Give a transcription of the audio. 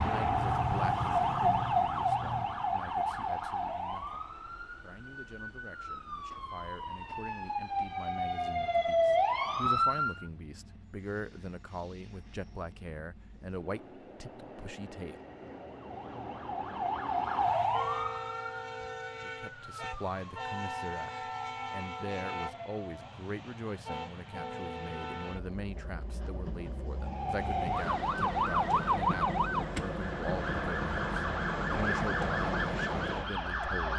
night was as black as it had been the previous one, and I could see absolutely nothing. But I knew the general direction in which to fire, and accordingly emptied my magazine at the beast. He was a fine-looking beast, bigger than a collie, with jet-black hair and a white-tipped, bushy tail. He kept to supply the commissariat, and there was always great rejoicing when a capture was made in one of the many traps that were laid for them, as I could make out the tip dodging in and out of the broken wall of the house. And when a short time, I shot had been told